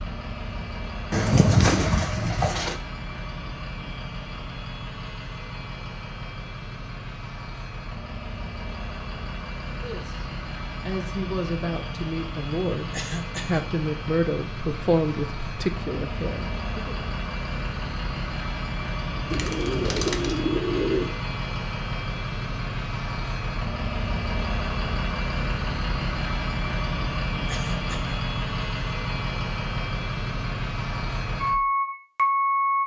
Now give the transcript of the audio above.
As he was about to meet the Lord, Captain McMurdo performed with particular care.